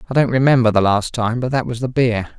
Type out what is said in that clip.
I don't remember the last time, but that was the beer.